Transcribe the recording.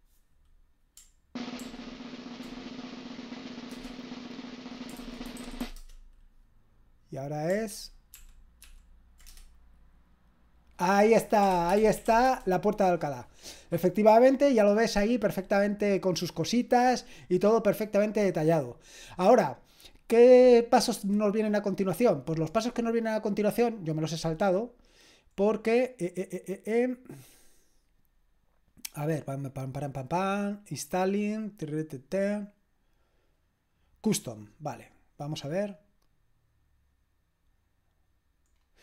Y ahora es... ahí está la Puerta de Alcalá. Efectivamente, ya lo ves ahí perfectamente con sus cositas y todo perfectamente detallado. Ahora, ¿qué pasos nos vienen a continuación? Pues los pasos que nos vienen a continuación, yo me los he saltado, porque... a ver, installing, custom, vale, vamos a ver.